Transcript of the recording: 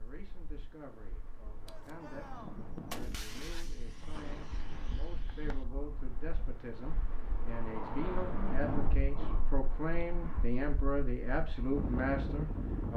A recent discovery of conduct has renewed a science most favorable to despotism, and its venal advocates proclaim the emperor the absolute master